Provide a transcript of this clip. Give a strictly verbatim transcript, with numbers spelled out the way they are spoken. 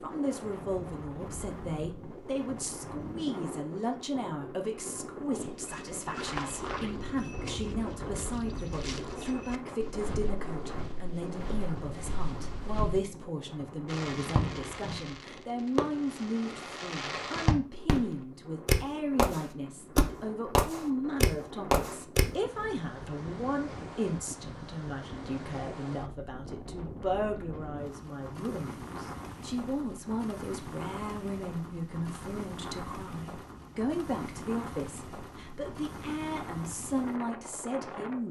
From this revolving orb, said they, they would squeeze a luncheon hour of exquisite satisfactions. In panic, she knelt beside the body, threw back Victor's dinner coat, and laid an ear above his heart. While this portion of the meal was under discussion, their minds moved free, unpinioned with airy lightness, over all manner of topics. If I had for one instant imagined you cared enough about it to burglarise my rooms. She was one of those rare women who can afford to cry. Going back to the office, but the air and sunlight said him